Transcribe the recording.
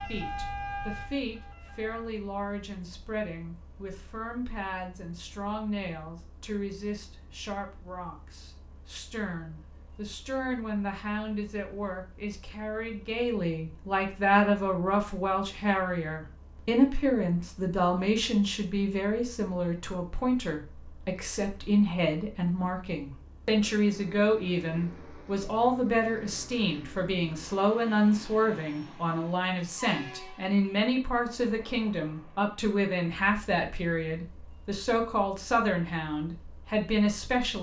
Feet. The feet, fairly large and spreading, with firm pads and strong nails to resist sharp rocks. Stern. The stern, when the hound is at work, is carried gaily, like that of a rough Welsh Harrier. In appearance, the Dalmatian should be very similar to a pointer, except in head and marking. Centuries ago even, was all the better esteemed for being slow and unswerving on a line of scent, and in many parts of the kingdom, up to within half that period, the so-called Southern Hound had been especially